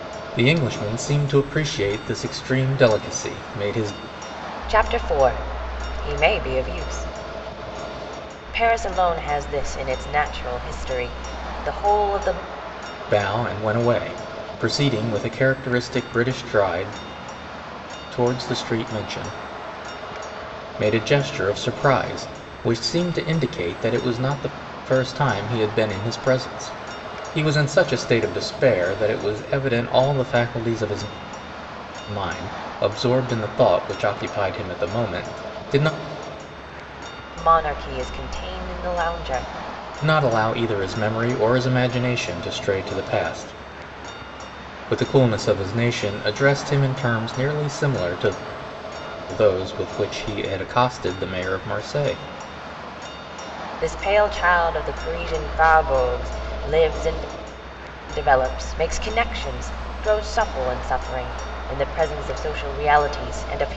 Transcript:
The Englishman seemed to appreciate this extreme delicacy, made his... Chapter 4. He may be of use. Paris alone has this in its natural history. The whole of the... bow and went away, proceeding with a characteristic British stride towards the street mentioned. Made a gesture of surprise, which seemed to indicate that it was not the first time he had been in his presence. He was in such a state of despair that it was evident all the faculties of his mind, absorbed in the thought which occupied him at the moment, did not... Monarchy is contained in the lounger. Not allow either his memory or his imagination to stray to the past. With the coolness of his nation, addressed him in terms nearly similar to those with which he had accosted the mayor of Marseille. This pale child of the Parisian faubourgs lives and develops, makes connections, grows supple in suffering, in the presence of social realities and of